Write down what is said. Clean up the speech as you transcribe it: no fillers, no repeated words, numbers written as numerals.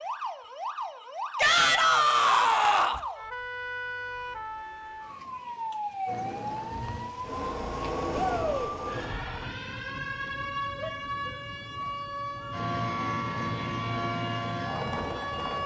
Get off!